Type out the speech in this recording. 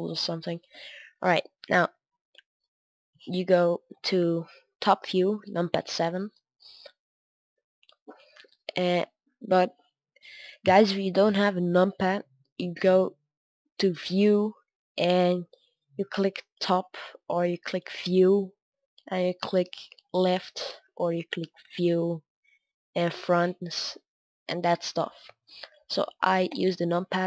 or something. Alright, now you go to top view, numpad 7. But guys, if you don't have a numpad, you go to view and you click top, or you click view and you click left, or you click view and front and that stuff. So I use the numpad.